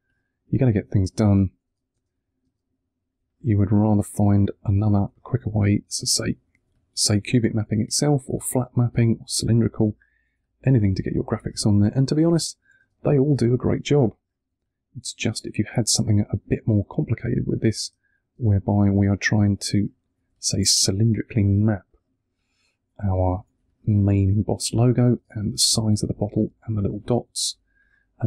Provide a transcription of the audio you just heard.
you're going to get things done. You would rather find another quicker way, so say cubic mapping itself, or flat mapping, or cylindrical, anything to get your graphics on there. And to be honest, they all do a great job. It's just if you had something a bit more complicated with this, whereby we are trying to, say, cylindrically map our main embossed logo and the size of the bottle and the little dots,